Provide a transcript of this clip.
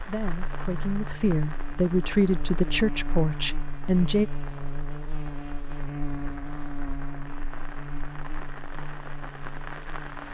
Then, quaking with fear, they retreated to the church porch, and